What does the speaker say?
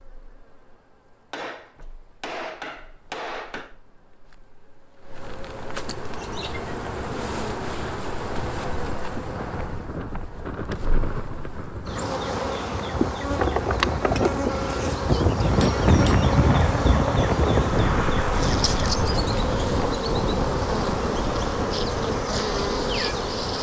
(no speech)